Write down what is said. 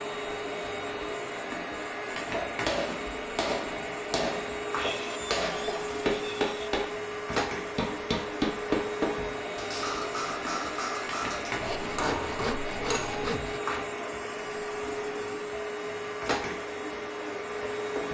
(no speech)